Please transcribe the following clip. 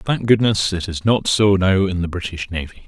Thank goodness it is not so now in the British Navy.